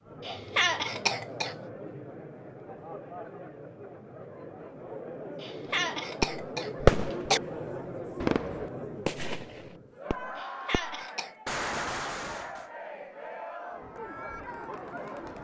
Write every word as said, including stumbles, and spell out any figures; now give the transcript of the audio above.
(no speech)